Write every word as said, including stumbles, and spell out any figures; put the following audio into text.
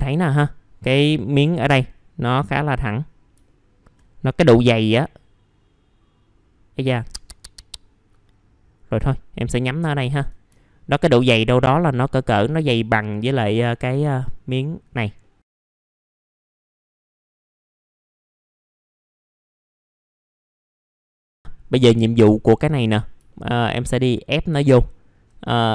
thấy nè ha, cái miếng ở đây nó khá là thẳng, nó cái độ dày á. Bây giờ rồi thôi em sẽ nhắm nó ở đây ha. Đó, cái độ dày đâu đó là nó cỡ cỡ nó dày bằng với lại cái uh, miếng này. Bây giờ nhiệm vụ của cái này nè, uh, em sẽ đi ép nó vô. Uh,